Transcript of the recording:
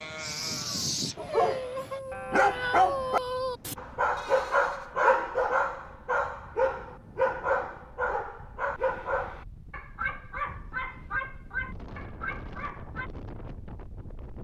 (no speech)